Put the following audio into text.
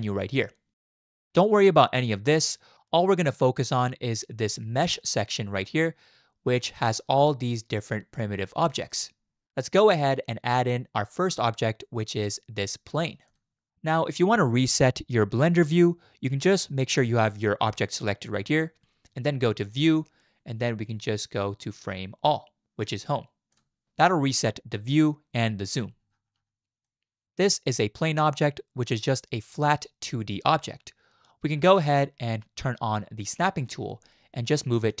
menu right here. Don't worry about any of this. All we're going to focus on is this mesh section right here, which has all these different primitive objects. Let's go ahead and add in our first object, which is this plane. Now, if you want to reset your Blender view, you can just make sure you have your object selected right here, and then go to View, and then we can just go to Frame All, which is Home. That'll reset the view and the zoom. This is a plane object, which is just a flat 2D object. We can go ahead and turn on the snapping tool and just move it